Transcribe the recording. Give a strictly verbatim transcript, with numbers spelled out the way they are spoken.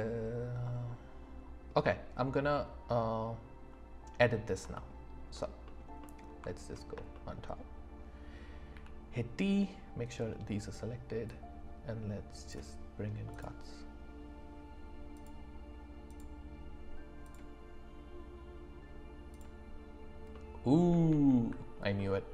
Uh, okay, I'm gonna uh, edit this now. So let's just go on top, hit D, make sure these are selected, and let's just bring in cuts. Ooh, I knew it.